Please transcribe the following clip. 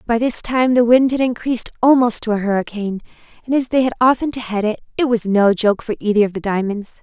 By this time, the wind had increased almost to a hurricane, and as they had often to head it, it was no joke for either of the Diamonds.